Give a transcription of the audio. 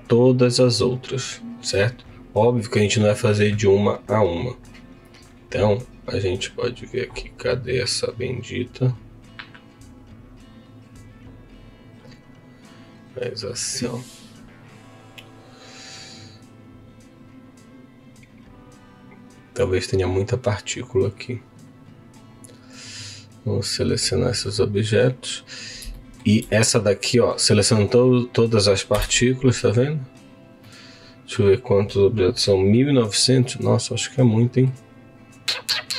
todas as outras, certo? Óbvio que a gente não vai fazer de uma a uma. Então, a gente pode ver aqui, cadê essa bendita? Mas assim, ó. Talvez tenha muita partícula aqui. Vamos selecionar esses objetos. E essa daqui, ó, selecionando todas as partículas, tá vendo? Deixa eu ver quantos objetos são. 1900. Nossa, acho que é muito, hein?